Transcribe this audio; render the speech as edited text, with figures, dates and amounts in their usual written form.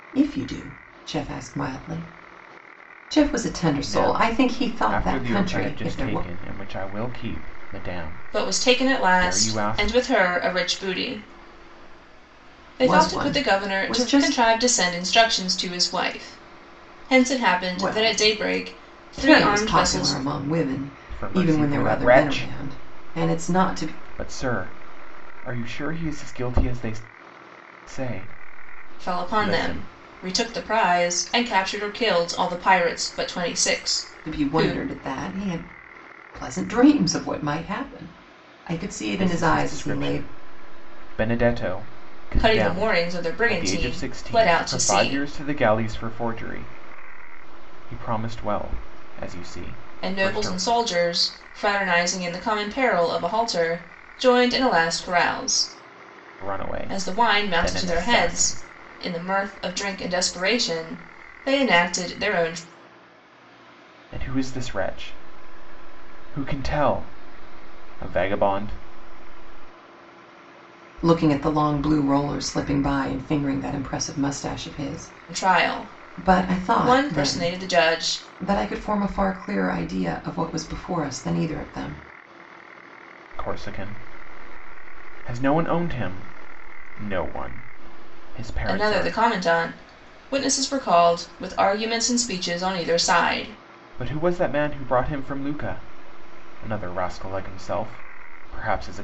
If you do, Jeff asked mildly. Jeff was a tender soul. I think he thought that country, if there were, and which I will keep, Madame. But was taken at last, and with her a rich booty. They thought to put the governor to contrive to send instructions to his wife. Hence it happened that at daybreak, 3 armed vessels among women, even when there were other men around. And it's not to be. But sir, are you sure he is as guilty as they say? Fell upon them, retook the prize, and captured or killed all the pirates but 26. If you wondered at that, he had pleasant dreams of what might happen. I could see it in his eyes as he lay. Benedetto, cutting the moorings of their brigantine, fled out to sea. 5 years to the galleys for forgery. He promised well, as you see. And nobles and soldiers, fraternizing in the common peril of a halter, joined in a last carouse. Runaway. As the wine mounted to their heads, in the mirth of drink and desperation, they enacted their own. And who is this wretch? Who can tell? A vagabond? Looking at the long blue roller slipping by and fingering that impressive mustache of his. Trial. But I thought one personated the judge. That I could form a far clearer idea of what was before us than either of them. Corsican. Has no one owned him? No one. His parents. Another, the commandant. Witnesses were called, with arguments and speeches on either side. But who was that man who brought him from Lucca? Another rascal like himself, perhaps as a